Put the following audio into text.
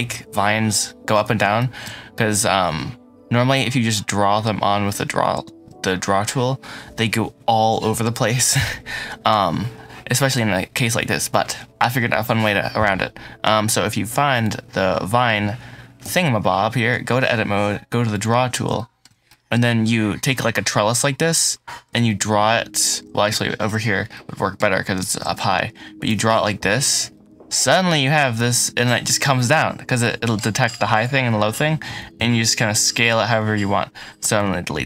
make vines go up and down, because normally if you just draw them on with the draw tool, they go all over the place, especially in a case like this, but I figured out a fun way around it. So if you find the vine thingamabob here, go to edit mode, go to the draw tool, and then you take like a trellis like this, and you draw it, well actually over here would work better because it's up high, but you draw it like this, suddenly you have this, and it just comes down, because it'll detect the high thing and the low thing, and you just kind of scale it however you want. So I'm going to delete